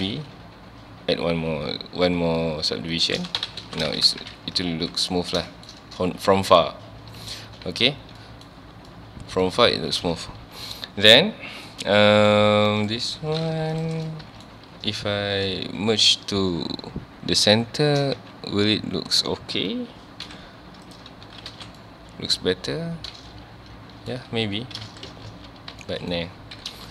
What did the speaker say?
add one more subdivision. Now it will look smooth lah from far. Okay, from far it looks smooth. Then this one, if I merge to the center, will it looks okay? Looks better? Yeah, maybe, but nah.